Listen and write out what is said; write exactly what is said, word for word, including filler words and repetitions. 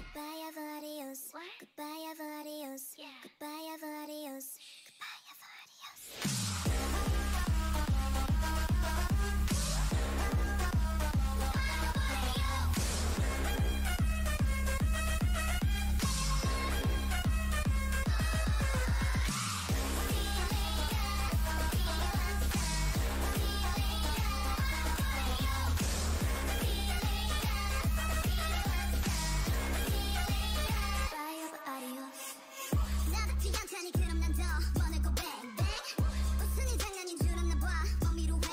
Goodbye, ever adios. What? Goodbye, ever adios. Yeah. Goodbye, ever adios. Goodbye, ever adios.